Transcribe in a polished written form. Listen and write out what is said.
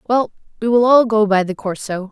Well, we will all go by the Corso.